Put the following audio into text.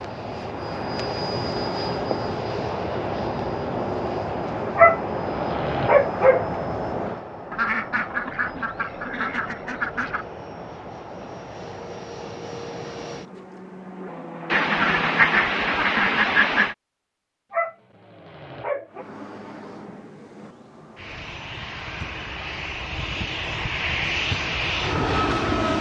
(no speech)